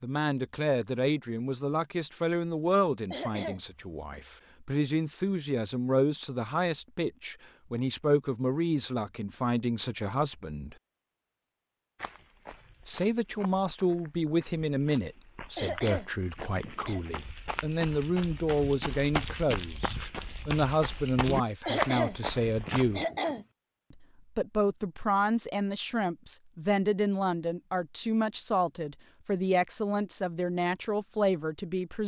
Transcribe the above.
The man declared that Adrian was the luckiest fellow in the world in finding such a wife, but his enthusiasm rose to the highest pitch when he spoke of Marie's luck in finding such a husband. "Say that your master will be with him in a minute," said Gertrude quite coolly, and then the room door was again closed, and the husband and wife had now to say adieu. But both the prawns and the shrimps vended in London are too much salted for the excellence of their natural flavour to be preserved.